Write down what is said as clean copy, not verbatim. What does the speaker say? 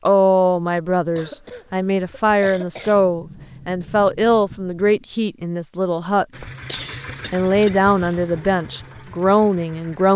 "Oh, my brothers, I made a fire in the stove, and fell ill from the great heat in this little hut, and lay down under the bench, groaning and groaning.